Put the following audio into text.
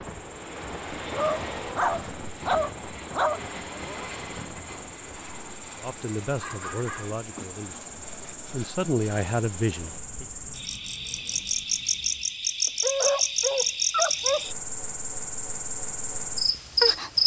Often the best of ornithological industry. And suddenly I had a vision.